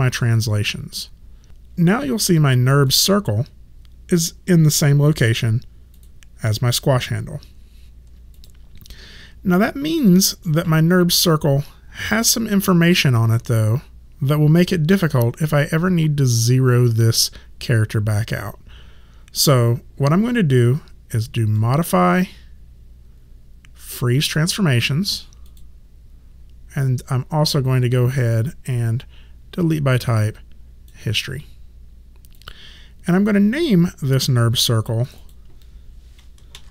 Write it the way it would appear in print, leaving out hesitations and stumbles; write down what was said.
my translations. Now you'll see my NURBS circle is in the same location as my squash handle. Now that means that my NURBS circle has some information on it though that will make it difficult if I ever need to zero this character back out. So what I'm going to do is do modify, freeze transformations, and I'm also going to go ahead and delete by type history. And I'm going to name this NURBS circle